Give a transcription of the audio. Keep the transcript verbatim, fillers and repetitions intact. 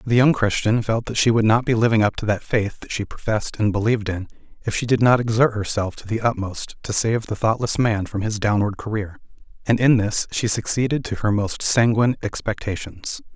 The young Christian felt that she would not be living up to that faith that she professed and believed in if she did not exert herself to the utmost to save the thoughtless man from his downward career, and in this she succeeded to her most sanguine expectations.